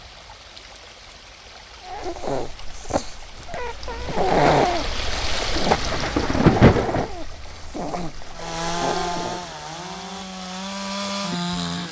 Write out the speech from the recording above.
(no speech)